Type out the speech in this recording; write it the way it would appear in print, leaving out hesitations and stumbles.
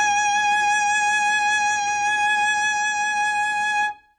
(no speech)